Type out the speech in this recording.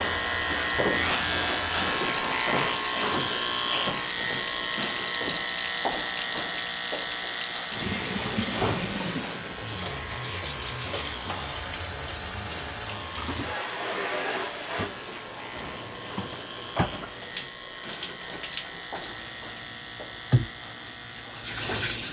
(no speech)